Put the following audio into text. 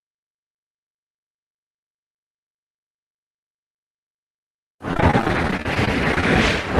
(no speech)